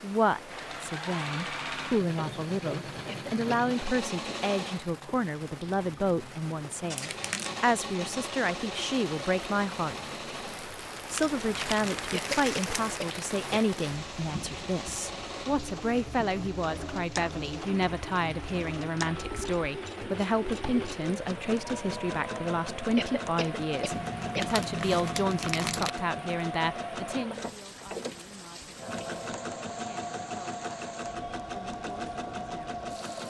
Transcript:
"What?" said Van, cooling off a little, and allowing Percy to edge into a corner with a beloved boat and one sail. "As for your sister, I think she will break my heart." Silverbridge found it to be quite impossible to say anything in answer to this. "What a brave fellow he was," cried Beverly, who never tired of hearing the romantic story. "With the help of Pinkertons, I've traced his history back for the last 25 years. A touch of the old jauntiness cropped out here and there, a tinge of the old